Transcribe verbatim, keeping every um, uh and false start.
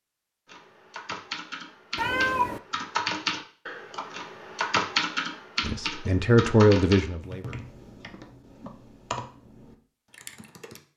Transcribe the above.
And territorial division of labor.